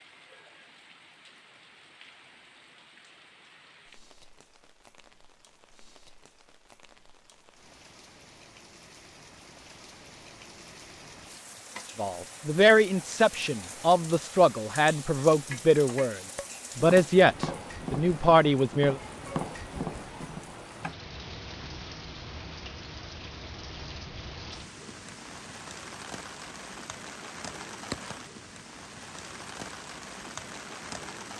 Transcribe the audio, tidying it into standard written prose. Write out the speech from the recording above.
The very inception of the struggle had provoked bitter words, but as yet, the new party was merely...